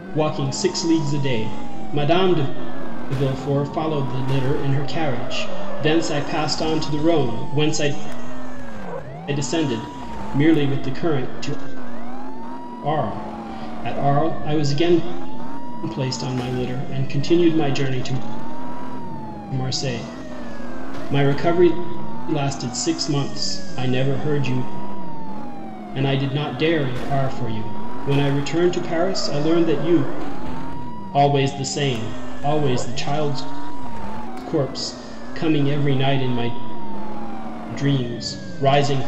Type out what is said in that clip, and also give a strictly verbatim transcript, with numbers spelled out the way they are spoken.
walking six leagues a day. Madame de Villefort followed the litter in her carriage. Thence I passed on to the Rhone, whence I, I descended, merely with the current, to Arles. At Arles, I was again placed on my litter, and continued my journey to Marseille. My recovery lasted six months. I never heard you, and I did not dare inquire for you. When I returned to Paris, I learned that you, always the same, always the child's corpse, coming every night in my dreams, rising